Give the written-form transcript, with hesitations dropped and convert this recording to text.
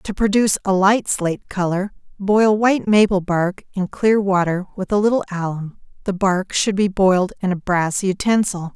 To produce a light slate color, boil white maple bark in clear water with a little alum. The bark should be boiled in a brass utensil.